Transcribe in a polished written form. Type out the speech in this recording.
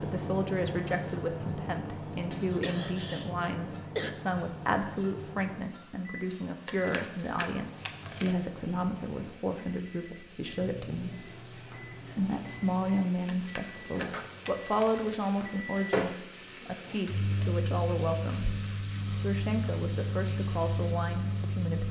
The soldier is rejected with contempt into indecent lines, sung with absolute frankness and producing a furor in the audience. He has a chronometer worth 400 rubles. He showed it to me. And that small young man in spectacles. What followed was almost an orgy, a feast to which all were welcome. Grushenka was the first to call for wine.